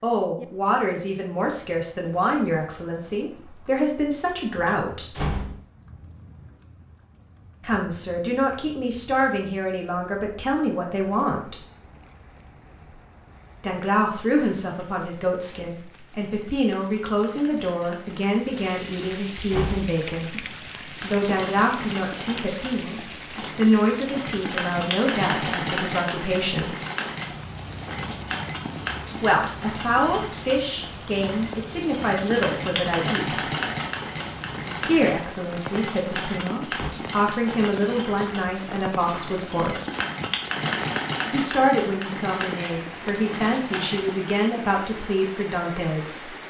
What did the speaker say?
Oh, Yeah. water is even more scarce than wine, Your Excellency. There has been such a drought. Come, sir, do not keep me starving here any longer, but tell me what they want. Danglars threw himself upon his goatskin, and Peppino, reclosing the door, again began eating his peas and bacon. Though Danglars could not see Peppino, the noise of his teeth allowed no doubt as to his occupation. Well, a fowl, fish, game, it signifies little, so that I eat. Here, Excellency, said Peppino, offering him a little blunt knife and a boxwood fork. He started when he saw her name, for he fancied she was again about to plead for Dantès.